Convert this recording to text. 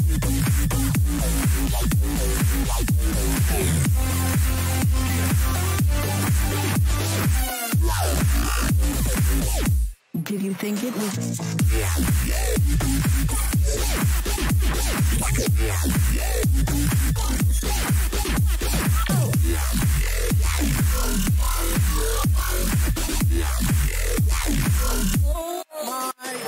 Did you think it was?